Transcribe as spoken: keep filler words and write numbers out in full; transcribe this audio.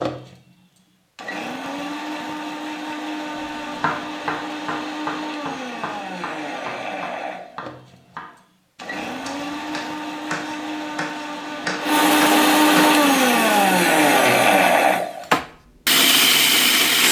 (no speech)